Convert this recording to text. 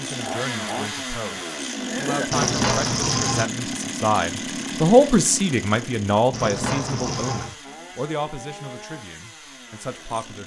journey is going to pose. Allow time for prejudice and resentment to subside. The whole proceeding might be annulled by a seasonable omen, or the opposition of the tribune, and such popular